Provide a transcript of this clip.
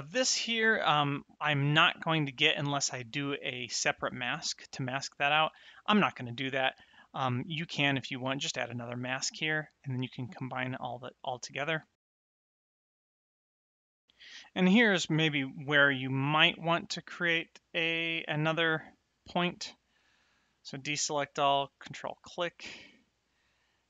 This here, I'm not going to get unless I do a separate mask to mask that out. I'm not going to do that. You can, if you want, just add another mask here, and then you can combine all together. And here's maybe where you might want to create another point. So deselect all, Control-click,